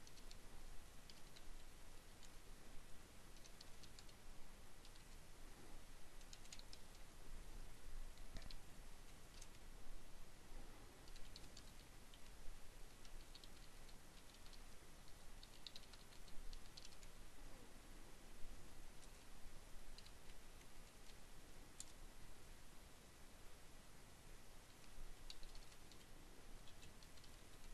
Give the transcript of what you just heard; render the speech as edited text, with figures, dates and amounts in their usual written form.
(no speech)